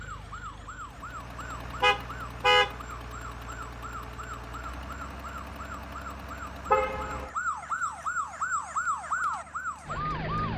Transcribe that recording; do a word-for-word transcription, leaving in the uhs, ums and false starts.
(no speech)